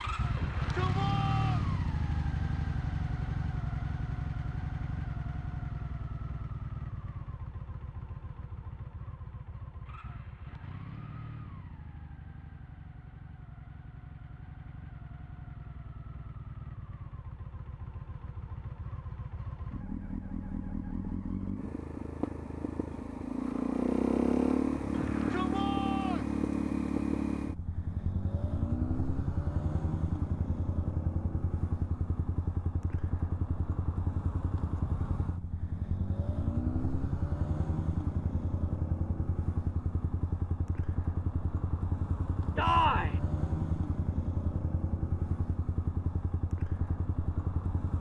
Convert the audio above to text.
(no speech)